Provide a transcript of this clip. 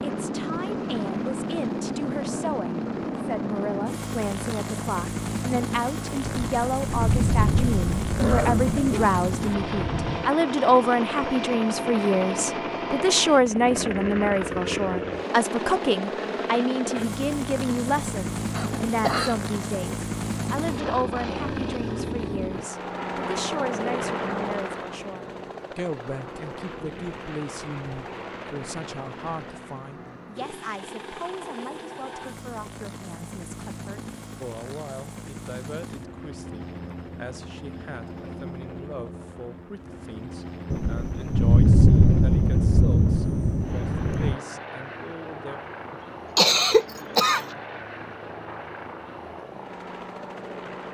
It's time Anne was in to do her sewing, said Marilla, glancing at the clock, and then out into the yellow August afternoon, where everything drowsed in the heat. I lived it over in happy dreams for years. But this shore is nicer than the Marysville shore. As for cooking, I mean to begin giving you lessons, and that's some these days. I lived it over in happy dreams for years. But this shore is nicer than the Marysville shore. Go back and keep the good place you need. You're such a hard to find. Yes, I suppose I might as well take her off your hands, Miss Clifford. For a while, it diverted Christie, as she had a feminine love for pretty things and enjoyed seeing delicate silks, both lace and all the